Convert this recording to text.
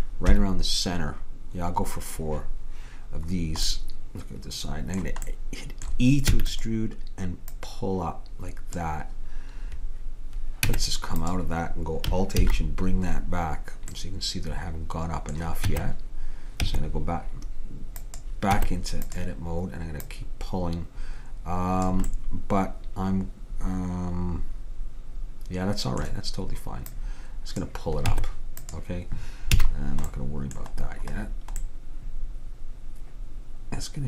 right around the center. Yeah, I'll go for 4 of these. Look at the side. And I'm going to hit E to extrude and pull up like that. Let's just come out of that and go Alt H and bring that back. So you can see that I haven't gone up enough yet. So I'm going to go back into edit mode, and I'm going to keep pulling. But I'm yeah, that's all right. That's totally fine. I'm just going to pull it up. Okay, I'm not going to worry about that yet. That's going to